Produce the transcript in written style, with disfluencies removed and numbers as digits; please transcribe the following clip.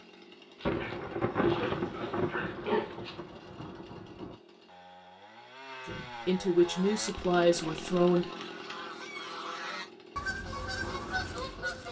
into which new supplies were thrown.